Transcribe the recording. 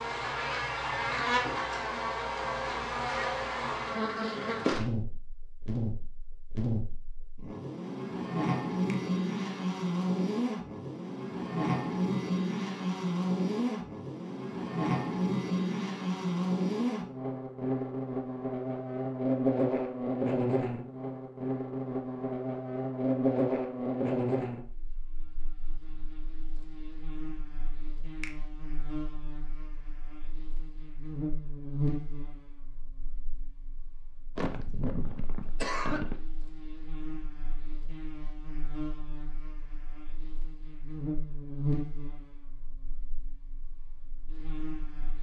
(no speech)